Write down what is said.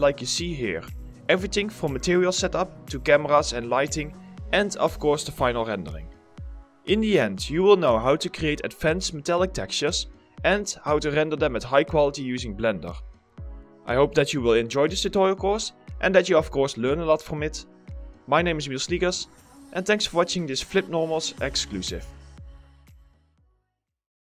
like you see here. Everything from material setup to cameras and lighting, and of course the final rendering. In the end, you will know how to create advanced metallic textures and how to render them at high quality using Blender. I hope that you will enjoy this tutorial course and that you of course learn a lot from it. My name is Emiel Sliegers and thanks for watching this Flip Normals exclusive.